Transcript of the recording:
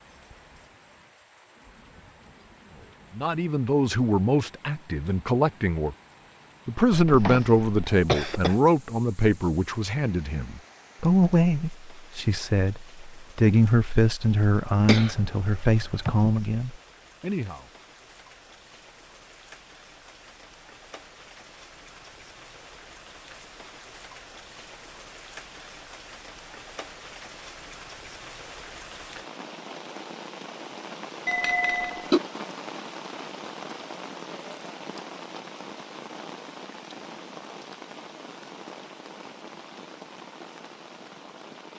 Not even those who were most active in collecting were. The prisoner bent over the table and wrote on the paper which was handed him. "Go away," she said, digging her fist into her eyes until her face was calm again. Anyhow,